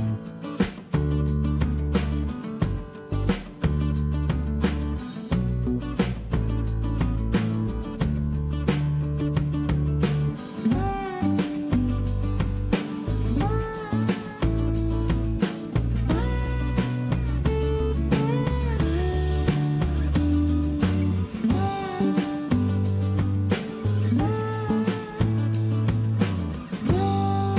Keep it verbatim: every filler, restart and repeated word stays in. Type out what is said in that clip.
(no speech)